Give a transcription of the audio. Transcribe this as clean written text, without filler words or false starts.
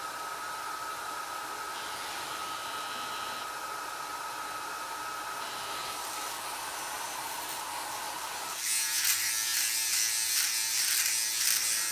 (no speech)